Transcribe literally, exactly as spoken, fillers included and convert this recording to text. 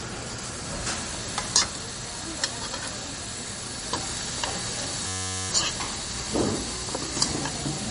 (no speech)